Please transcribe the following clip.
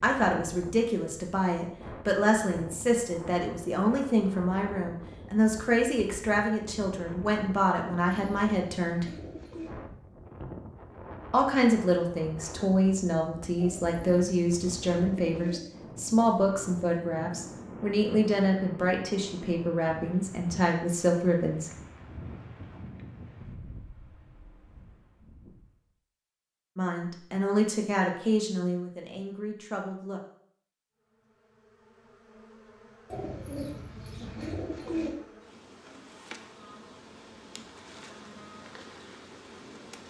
I thought it was ridiculous to buy it, but Leslie insisted that it was the only thing for my room, and those crazy, extravagant children went and bought it when I had my head turned. All kinds of little things, toys, novelties, like those used as German favors, small books and photographs, were neatly done up in bright tissue paper wrappings and tied with silk ribbons. Mind, and only took out occasionally with an angry, troubled look.